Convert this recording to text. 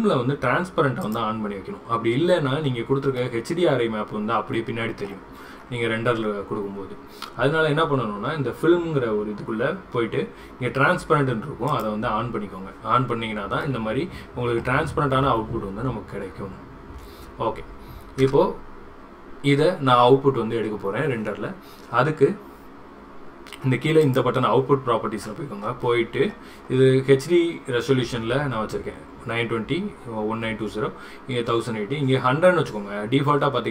வந்து டிரான்ஸ்பரண்ட்டை வந்து ஆன் பண்ணி வைக்கணும். அப்படி இல்லைன்னா நீங்கள் கொடுத்துருக்க HDRI மேப் வந்து அப்படியே பின்னாடி தெரியும் நீங்கள் ரெண்டரில் கொடுக்கும்போது. அதனால என்ன பண்ணணும்னா இந்த ஃபில்ம்ங்கிற ஒரு இதுக்குள்ளே போயிட்டு இங்கே டிரான்ஸ்பரண்ட்னு இருக்கும், அதை வந்து ஆன் பண்ணிக்கோங்க. ஆன் பண்ணிங்கன்னா தான் இந்த மாதிரி உங்களுக்கு டிரான்ஸ்பரண்ட்டான அவுட்புட் வந்து நமக்கு கிடைக்கும். ஓகே, இப்போது இதை நான் அவுட்புட் வந்து எடுக்க போகிறேன் ரெண்டரில். அதுக்கு இந்த கீழே இந்த பட்டன் அவுட்புட் ப்ராப்பர்ட்டிஸில் போய்க்கோங்க. போயிட்டு இது HD ரெசல்யூஷனில் நான் வச்சுருக்கேன் 920 1920 இங்கே 1080 இங்கே 100ன்னு வச்சுக்கோங்க. டிஃபால்ட்டாக